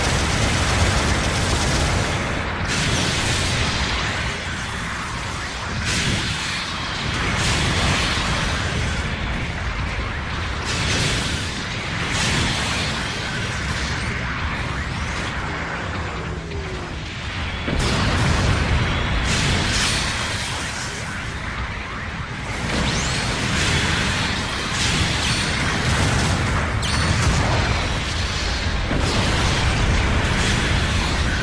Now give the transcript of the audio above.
(no speech)